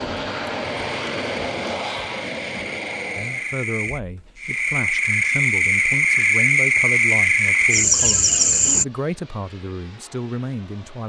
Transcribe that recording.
Further away, it flashed and trembled in points of rainbow-coloured light on a tall column. The greater part of the room still remained in twilight.